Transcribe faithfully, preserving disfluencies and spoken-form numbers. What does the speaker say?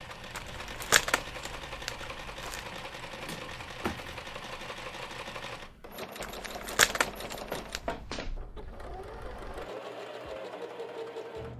(no speech)